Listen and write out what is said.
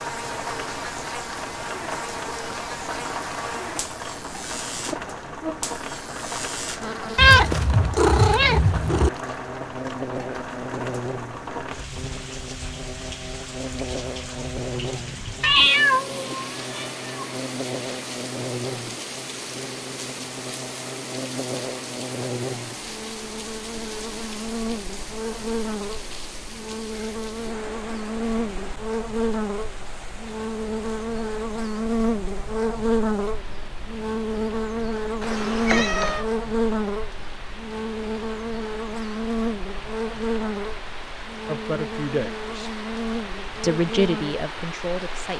The rigidity of controlled excitement.